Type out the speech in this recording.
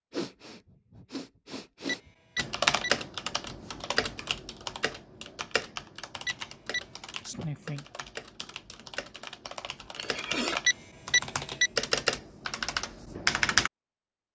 Sniffing.